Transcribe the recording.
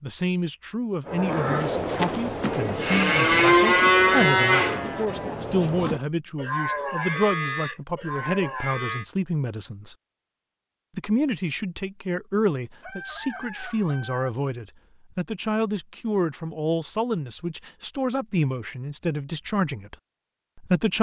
The same is true of any overuse of coffee, and tea, and tobacco, and as a matter of course, still more the habitual use of the drugs like the popular headache powders and sleeping medicines. The community should take care early that secret feelings are avoided, that the child is cured from all sullenness which stores up the emotion instead of discharging it, that the child